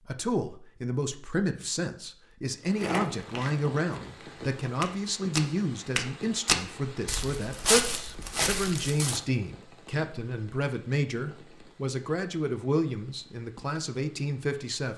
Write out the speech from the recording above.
A tool, in the most primitive sense, is any object lying around that can obviously be used as an instrument for this or that purpose. Reverend James Dean, captain and brevet major, was a graduate of Williams in the class of 1857.